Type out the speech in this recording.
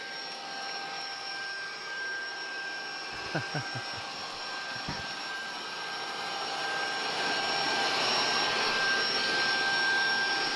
(no speech)